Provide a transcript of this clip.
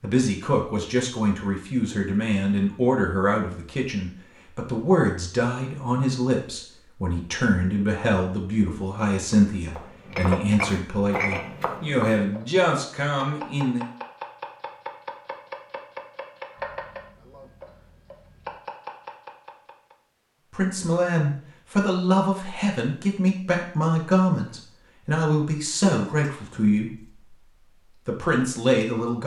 The busy cook was just going to refuse her demand and order her out of the kitchen, but the words died on his lips when he turned and beheld the beautiful Hyacinthia, and he answered politely, "You have just come in." "Prince Milan, for the love of heaven, give me back my garment, and I will be so grateful to you." The prince laid the little